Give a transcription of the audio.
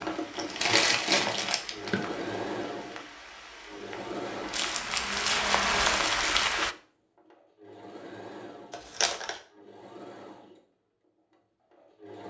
(no speech)